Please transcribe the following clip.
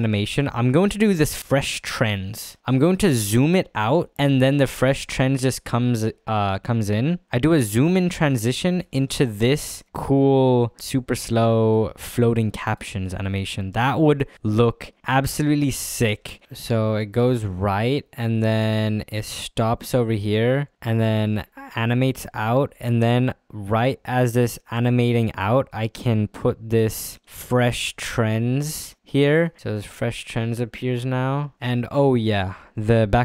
animation, I'm going to do this fresh trends. I'm going to zoom it out, and then the fresh trends just comes in. I do a zoom in transition into this cool, super slow floating captions animation. That would look absolutely sick. So it goes right, and then it stops over here, and then animates out, and then right as this animating out, I can put this fresh trends here. So this fresh trends appears now. And oh yeah, the back